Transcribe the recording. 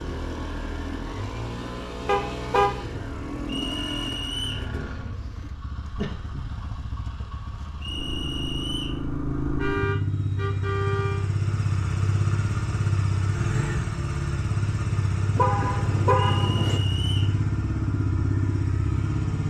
(no speech)